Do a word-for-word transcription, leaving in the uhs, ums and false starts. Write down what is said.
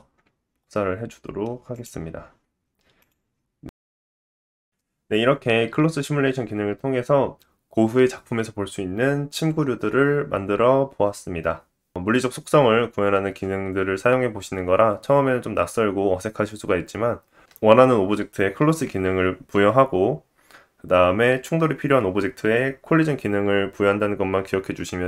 복사를 해주도록 하겠습니다. 네, 이렇게 클로스 시뮬레이션 기능을 통해서 고흐의 작품에서 볼 수 있는 침구류들을 만들어 보았습니다. 물리적 속성을 구현하는 기능들을 사용해 보시는 거라 처음에는 좀 낯설고 어색하실 수가 있지만 원하는 오브젝트에 클로스 기능을 부여하고 그 다음에 충돌이 필요한 오브젝트에 콜리전 기능을 부여한다는 것만 기억해 주시면